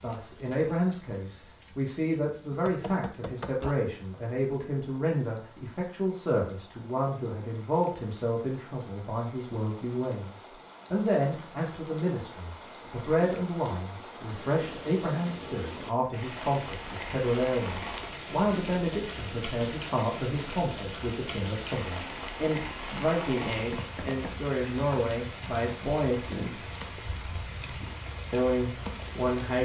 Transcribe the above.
Thus, in Abraham's case, we see that the very fact of his separation enabled him to render effectual service to one who had involved himself in trouble by his worldly ways. And then, as to the ministry, the bread and wine refreshed Abraham's spirit after his conflict with Chedorlaomer, while the benediction prepared his heart for his conflict with the king of Sodom. In Viking Age, in the story of Norway by Boyesen, knowing one